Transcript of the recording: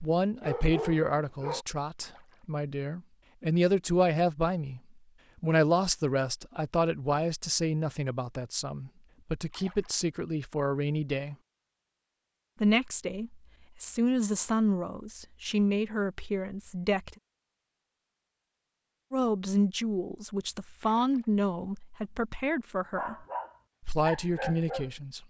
One I paid for your articles, Trot, my dear, and the other 2 I have by me. When I lost the rest, I thought it wise to say nothing about that sum, but to keep it secretly for a rainy day." The next day, as soon as the sun rose, she made her appearance decked in robes and jewels which the fond gnome had prepared for her. "Fly to your communications.